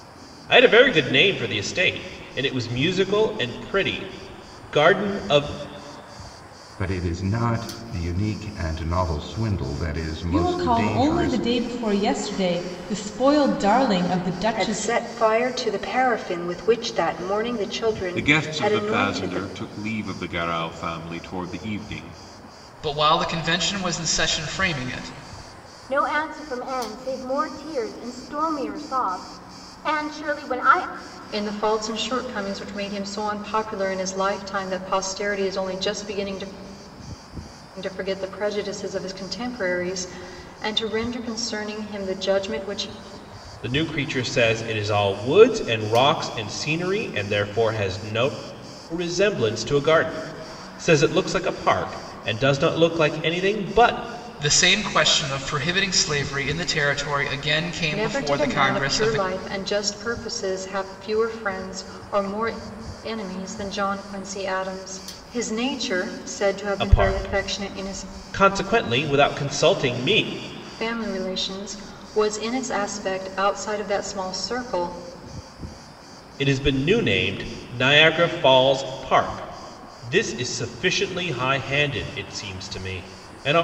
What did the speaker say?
I had a very good name for the estate, and it was musical and pretty. Garden of... But it is not the unique and novel swindle that is most dangerous. You were called only the day before yesterday the spoiled darling of the Duchess... had set fire to the paraffin with which that morning the children The guests of the Fazender took leave of the Garau family toward the evening. But while the convention was in session framing it... No answer from Anne save more tears and stormier sobs. And surely when in the faults and shortcomings which made him so unpopular in his lifetime that posterity is only just beginning to forget the prejudices of his contemporaries, and to render concerning him the judgment which... The new creature says it is all woods and rocks and scenery, and therefore has no resemblance to a garden. Says it looks like a park, and does not look like anything but... The same question of prohibiting slavery in the territory again came before the Congress of the... Never did a man of pure life and just purposes have fewer friends or more enemies than John Quincy Adams. His nature, said to have been very affectionate in his... Consequently, without consulting me... Family relations, was in its aspect outside of that small circle. It has been new named Niagara Falls Park. This is sufficiently high-handed, it seems to me.